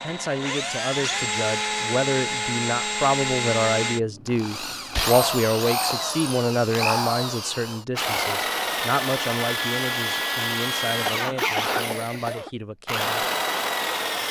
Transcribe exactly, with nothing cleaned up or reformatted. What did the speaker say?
Hence I leave it to others to judge whether it be not probable that our ideas do, whilst we are awake, succeed one another in our minds at certain distances, not much unlike the images in the inside of a lantern thrown round by the heat of a candle.